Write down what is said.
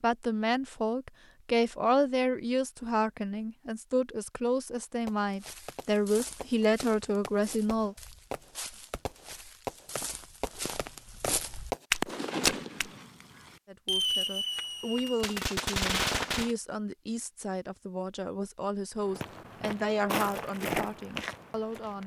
But the menfolk gave all their ears to hearkening, and stood as close as they might. Therewith he led her to a grassy knoll. Said Wolfcattle, "We will lead you to him. He is on the east side of the water with all his host, and they are hard on departing." Followed on.